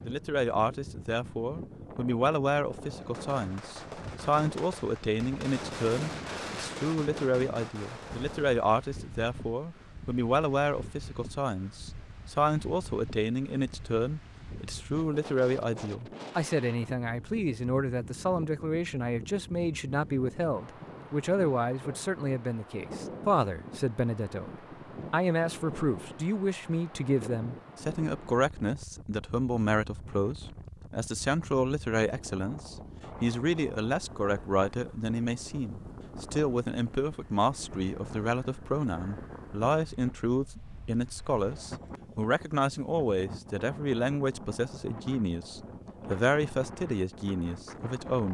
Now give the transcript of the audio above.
The literary artist, therefore, will be well aware of physical science, science also attaining in its turn its true literary ideal. The literary artist, therefore, will be well aware of physical science, science also attaining in its turn its true literary ideal. I said anything I please in order that the solemn declaration I have just made should not be withheld, which otherwise would certainly have been the case. Father, said Benedetto, I am asked for proofs. Do you wish me to give them? Setting up correctness, that humble merit of prose, as the central literary excellence, he is really a less correct writer than he may seem. Still with an imperfect mastery of the relative pronoun, lies in truth in its scholars, who recognizing always that every language possesses a genius, a very fastidious genius of its own.